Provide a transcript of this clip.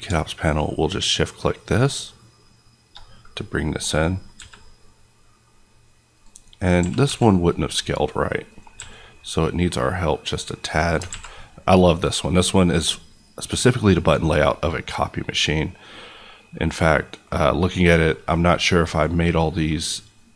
GitOps panel, we'll just shift click this to bring this in. And this one wouldn't have scaled right, so it needs our help just a tad. I love this one. This one is specifically the button layout of a copy machine. In fact, looking at it, I'm not sure if I made all these